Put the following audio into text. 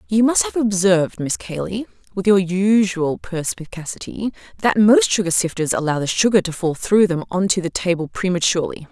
You must have observed, Miss Cayley, with your usual perspicacity, that most sugar sifters allow the sugar to fall through them onto the table prematurely.